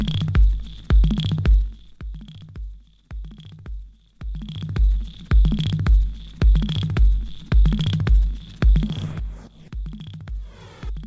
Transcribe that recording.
(no speech)